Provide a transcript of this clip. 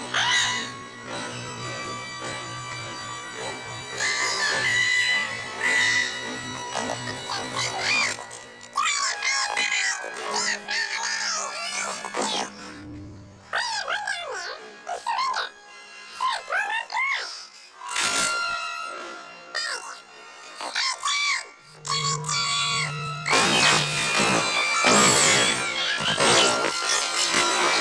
(no speech)